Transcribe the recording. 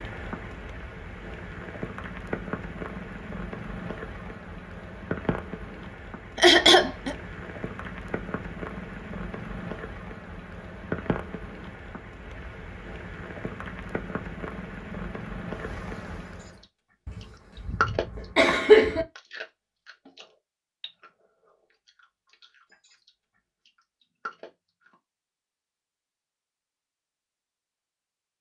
(no speech)